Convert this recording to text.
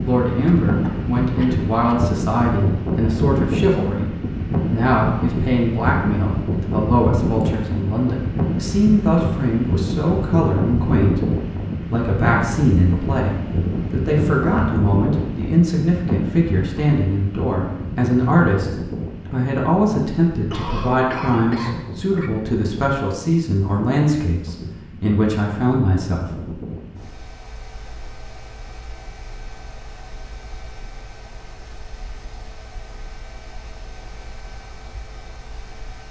Lord Amber went into wild society in a sort of chivalry. Now he's paying blackmail to the lowest vultures in London. The scene thus framed was so colored and quaint, like a back scene in a play, that they forgot a moment the insignificant figure standing in the door. As an artist, I had always attempted to provide crimes suitable to the special season or landscapes in which I found myself.